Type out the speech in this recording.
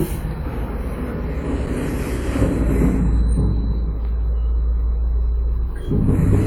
(no speech)